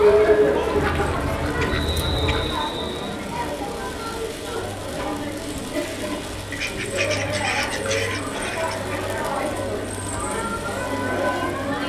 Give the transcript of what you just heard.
(no speech)